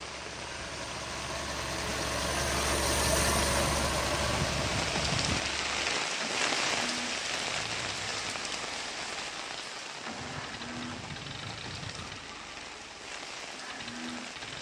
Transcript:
(no speech)